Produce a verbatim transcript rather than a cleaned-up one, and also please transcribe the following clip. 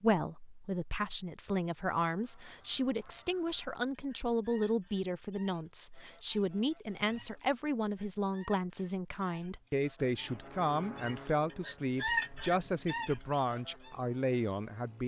Well, with a passionate fling of her arms, she would extinguish her uncontrollable little beater for the nonce. She would meet and answer every one of his long glances in kind. In case they should come and fell to sleep, just as if the branch, our Leon, had been